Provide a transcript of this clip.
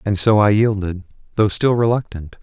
And so I yielded, though still reluctant.